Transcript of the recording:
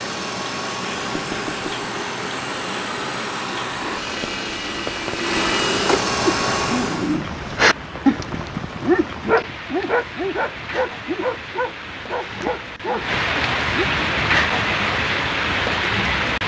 (no speech)